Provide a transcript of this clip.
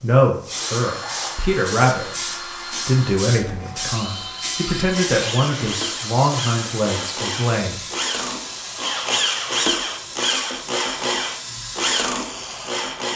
No, sir. Peter Rabbit didn't do anything of the kind. He pretended that one of his long hind legs was lame.